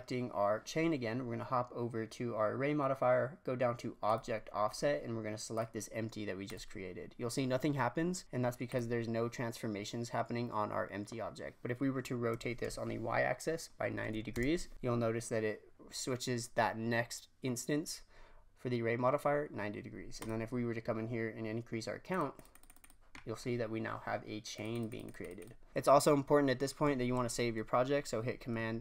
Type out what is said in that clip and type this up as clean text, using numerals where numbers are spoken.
selecting our chain again, we're going to hop over to our array modifier, go down to object offset, and we're going to select this empty that we just created. You'll see nothing happens, and that's because there's no transformations happening on our empty object. But if we were to rotate this on the y-axis by 90 degrees, you'll notice that it switches that next instance for the array modifier 90 degrees. And then if we were to come in here and increase our count, you'll see that we now have a chain being created. It's also important at this point that you want to save your project, so hit Command